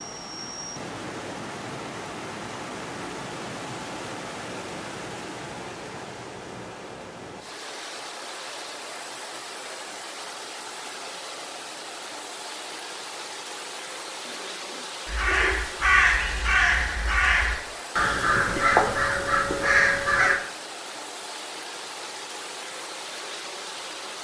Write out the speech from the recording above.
(no speech)